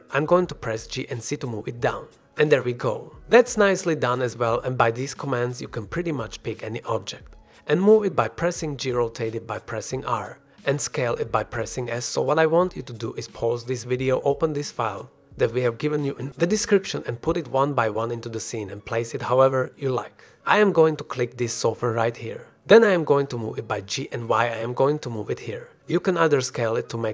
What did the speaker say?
I'm going to press G and C to move it down. And there we go. That's nicely done as well, and by these commands you can pretty much pick any object and move it by pressing G, rotate it by pressing R, and scale it by pressing S. So what I want you to do is pause this video, open this file that we have given you in the description and put it one by one into the scene and place it however you like. I am going to click this software right here. Then I am going to move it by G and Y. I am going to move it here. You can either scale it to make